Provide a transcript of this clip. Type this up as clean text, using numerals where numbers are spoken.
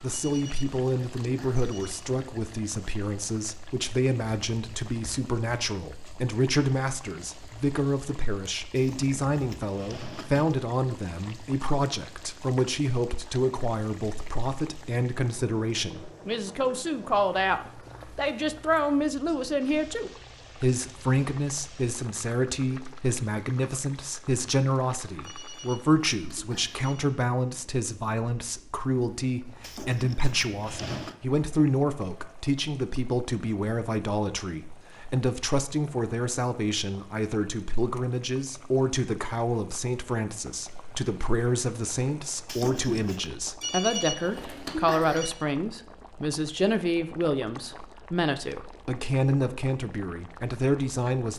The silly people in the neighborhood were struck with these appearances, which they imagined to be supernatural, and Richard Masters, vicar of the parish, a designing fellow, founded on them a project from which he hoped to acquire both profit and consideration. Mrs. Kosu called out, "They've just thrown Mrs. Lewis in here too." His frankness, his sincerity, his magnificence, his generosity were virtues which counterbalanced his violence, cruelty, and impetuosity. He went through Norfolk, teaching the people to beware of idolatry, and of trusting for their salvation either to pilgrimages or to the cowl of St. Francis, to the prayers of the saints or to images. Eva Decker, Colorado Springs. Mrs. Genevieve Williams, Manitou. A canon of Canterbury, and their design was